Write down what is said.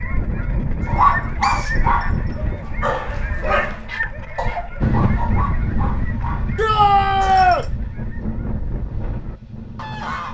(no speech)